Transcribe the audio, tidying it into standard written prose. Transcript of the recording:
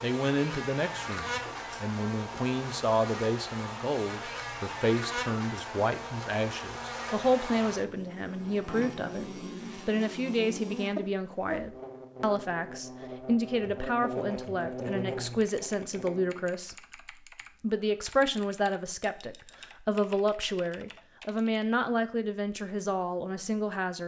They went into the next room, and when the queen saw the basin of gold, her face turned as white as ashes. The whole plan was open to him, and he approved of it. But in a few days he began to be unquiet. Halifax indicated a powerful intellect and an exquisite sense of the ludicrous. But the expression was that of a skeptic, of a voluptuary, of a man not likely to venture his all on a single hazard